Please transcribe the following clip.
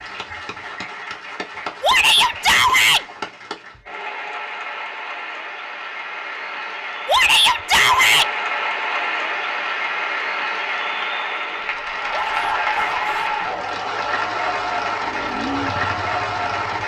What are you doing? What are you doing?